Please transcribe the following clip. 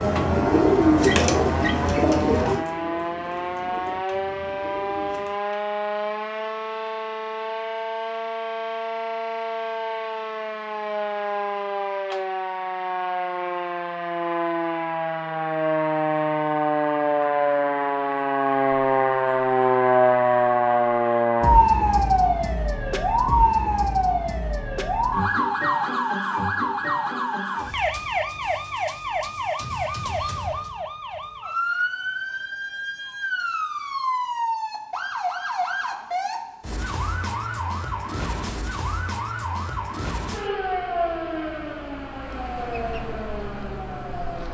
(no speech)